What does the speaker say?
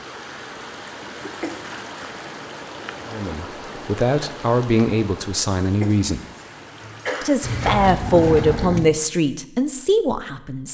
without our being able to assign any reason. Let us fare forward upon this street and see what happens.